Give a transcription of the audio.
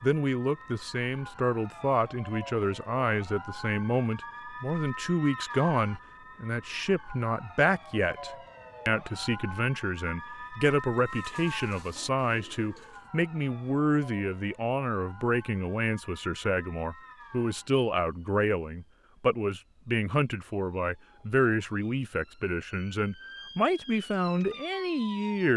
Then we looked the same startled thought into each other's eyes at the same moment. More than 2 weeks gone, and that ship not back yet. Out to seek adventures and get up a reputation of a size to make me worthy of the honor of breaking away in Sir Sagamore, who was still out grailing, but was being hunted for by various relief expeditions, and might be found any year.